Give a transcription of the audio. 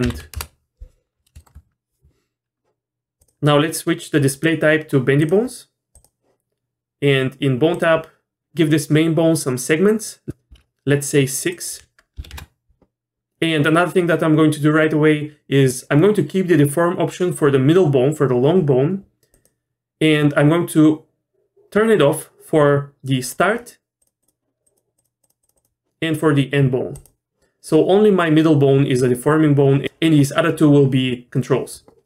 now let's switch the display type to bendy bones. And in bone tab, give this main bone some segments. Let's say 6. And another thing that I'm going to do right away is I'm going to keep the deform option for the middle bone, for the long bone. And I'm going to turn it off for the start and for the end bone. So only my middle bone is a deforming bone, and these other two will be controls.